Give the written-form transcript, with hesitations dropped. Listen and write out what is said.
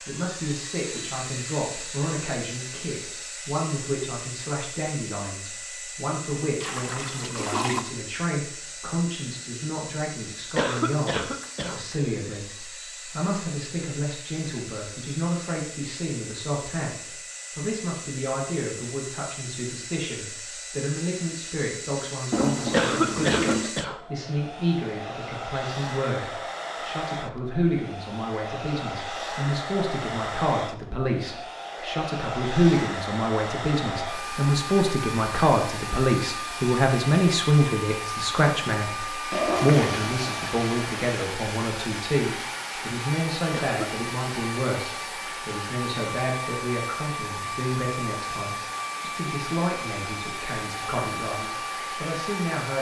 It must be a stick which I can drop or on occasion kick, one with which I can slash dandelions, one for which, when ultimately I use it in a train, conscience does not drag me to Scotland Yard. How silly of me. I must have a stick of less gentle birth which is not afraid to be seen with a soft hand, for this must be the idea of the wood-touching superstition that a malignant spirit dogs one's conversation with footsteps, listening eagerly for the complacent word. Shot a couple of hooligans on my way to business and was forced to give my card to the police. Who will have as many swings with it as the scratch man. More than misses the ball altogether upon 1 or 2 tees. It is never so bad that it might be worse. It is never so bad that we are confident of doing better next time. Just a dislike maybe to Canes of Covent Garden, but I see now how